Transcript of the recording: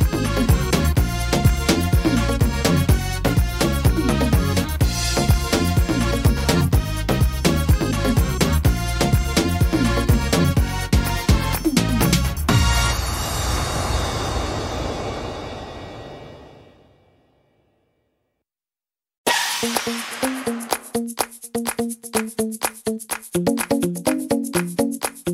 (no speech)